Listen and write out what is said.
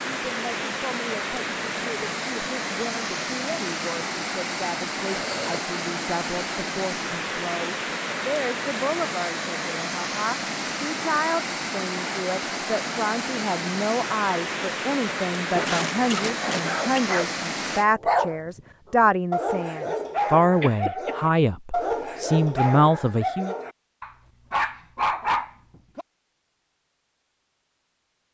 You've been making so many acquaintances here that you were just willing to do anything he said savagely as he leaped up onto the porch and slowed. "There's the boulevard," said Grandpapa. "See, child," pointing to it. But Phronsie had no eyes for anything but the hundreds and hundreds of Bath chairs dotting the sands. Far away, high up, seemed the mouth of a huge